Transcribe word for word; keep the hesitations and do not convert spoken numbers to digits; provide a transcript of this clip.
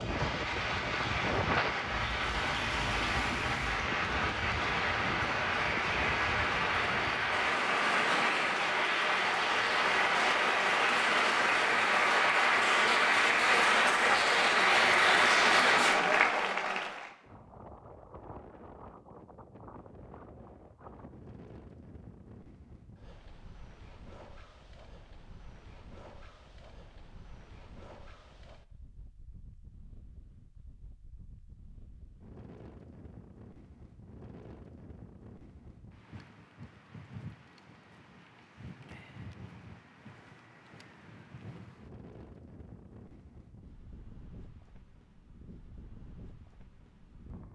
(no speech)